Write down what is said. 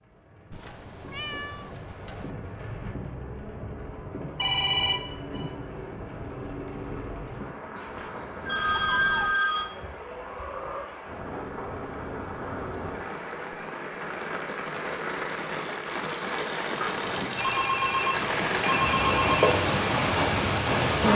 (no speech)